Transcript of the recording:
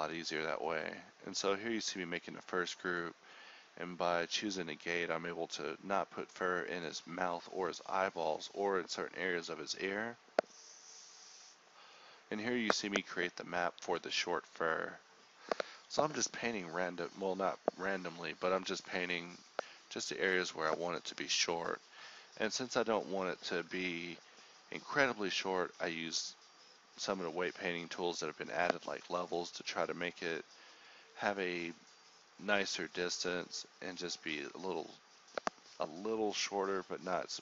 a lot easier that way. And so here you see me making the first group, and by choosing a gate I'm able to not put fur in his mouth or his eyeballs or in certain areas of his ear. And here you see me create the map for the short fur. So I'm just painting random, well not randomly, but I'm just painting just the areas where I want it to be short. And since I don't want it to be incredibly short, I use some of the weight painting tools that have been added, like levels, to try to make it have a nicer distance and just be a little shorter, but not